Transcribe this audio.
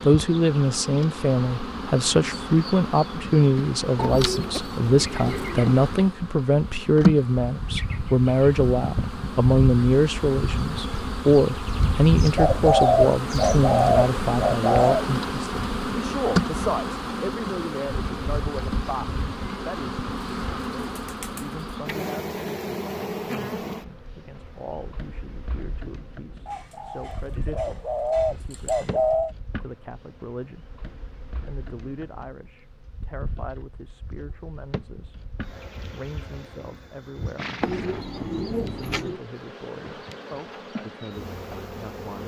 Those who live in the same family have such frequent opportunities of license of this kind that nothing could prevent purity of manners were marriage allowed among the nearest relations, or any intercourse of love between them ratified by law and custom. To be sure, besides, every millionaire is as noble as a bastard. That is, even from against all who should appear to accuse so prejudicial as secrecy to the Catholic religion, and the deluded Irish, terrified with his spiritual menaces, range themselves everywhere to his authority. Oh, because have one